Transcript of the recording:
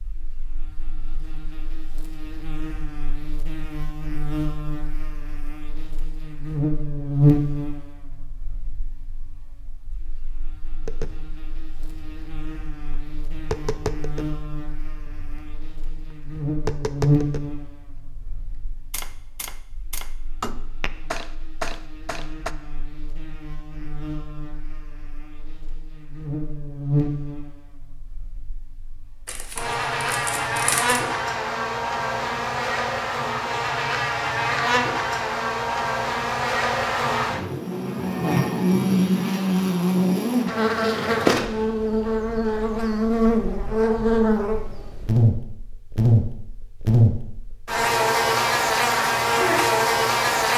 (no speech)